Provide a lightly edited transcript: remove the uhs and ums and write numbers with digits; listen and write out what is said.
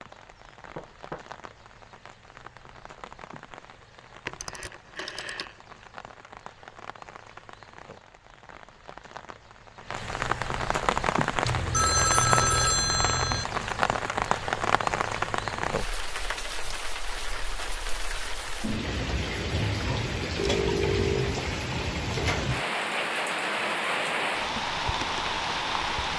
(no speech)